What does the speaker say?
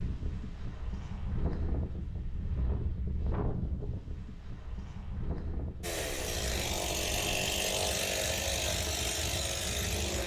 (no speech)